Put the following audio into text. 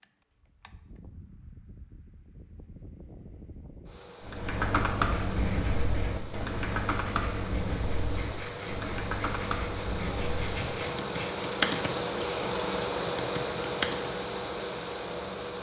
(no speech)